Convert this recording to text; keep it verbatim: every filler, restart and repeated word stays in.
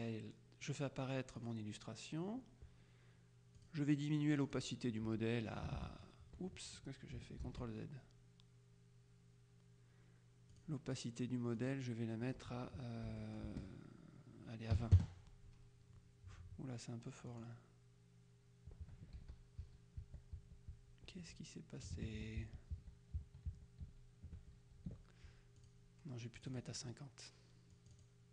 Je fais apparaître mon illustration. Je vais diminuer l'opacité du modèle à... Oups, qu'est-ce que j'ai fait? contrôle Z. L'opacité du modèle, je vais la mettre à... Euh, allez, à vingt. Oula, c'est un peu fort là. Qu'est-ce qui s'est passé? Non, je vais plutôt mettre à cinquante.